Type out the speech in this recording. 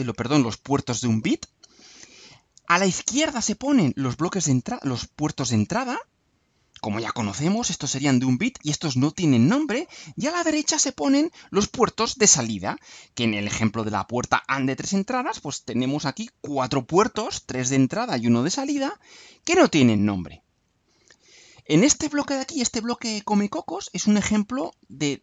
los puertos de un bit. A la izquierda se ponen los bloques de entrada, los puertos de entrada. Como ya conocemos, estos serían de un bit y estos no tienen nombre. Y a la derecha se ponen los puertos de salida, que en el ejemplo de la puerta AND de 3 entradas, pues tenemos aquí 4 puertos, 3 de entrada y 1 de salida, que no tienen nombre. En este bloque de aquí, este bloque Comecocos, es un ejemplo de